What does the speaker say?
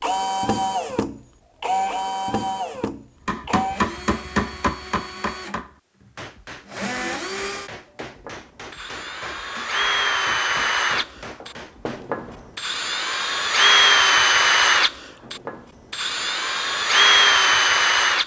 (no speech)